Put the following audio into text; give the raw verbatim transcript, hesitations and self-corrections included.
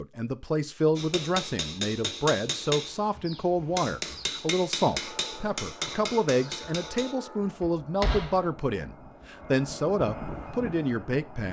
and the place filled with a dressing made of bread soaked soft in cold water. A little salt, pepper, a couple of eggs, and a tablespoonful of melted butter put in. Then sew it up, put it in your bake pan,